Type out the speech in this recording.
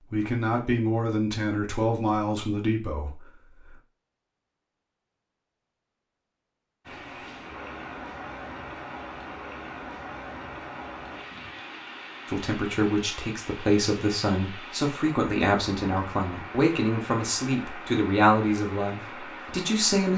We cannot be more than 10 or 12 miles from the depot. Temperature which takes the place of the sun, so frequently absent in our climate, awakening from a sleep to the realities of life. Did you say,